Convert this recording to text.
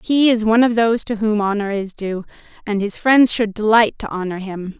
He is one of those to whom honor is due, and his friends should delight to honor him.